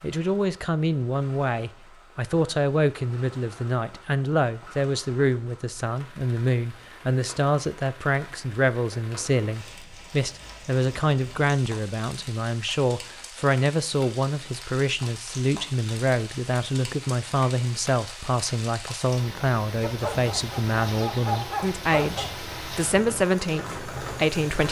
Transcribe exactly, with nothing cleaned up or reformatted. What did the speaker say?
It would always come in one way. I thought I awoke in the middle of the night, and lo, there was the room with the sun and the moon, and the stars at their pranks and revels in the ceiling. Missed, there was a kind of grandeur about him, I am sure, for I never saw one of his parishioners salute him in the road without a look of my father himself passing like a solemn cloud over the face of the man or woman. And age, December seventeenth, eighteen twenty.